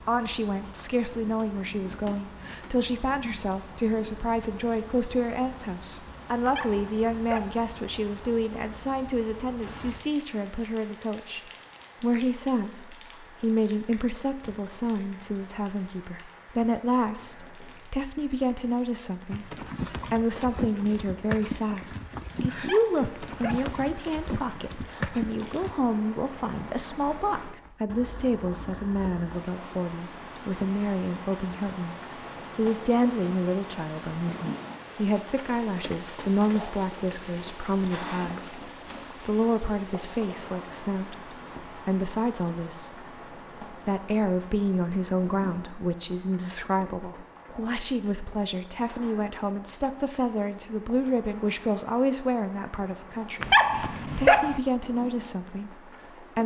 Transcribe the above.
On she went, scarcely knowing where she was going, till she found herself, to her surprise and joy, close to her aunt's house. Unluckily, the young man guessed what she was doing and signed to his attendants, who seized her and put her in the coach. Where he sat, he made an imperceptible sign to the tavern keeper. Then at last, Daphne began to notice something, and the something made her very sad. If you look in your right-hand pocket, when you go home you will find a small box. At this table sat a man of about 40, with a merry and open countenance, who was dandling a little child on his knee. He had thick eyelashes, enormous black whiskers, prominent eyes, the lower part of his face like a snout, and besides all this, that air of being on his own ground, which is indescribable. Blushing with pleasure, Daphne went home and stuck the feather into the blue ribbon which girls always wear in that part of the country. Daphne began to notice something.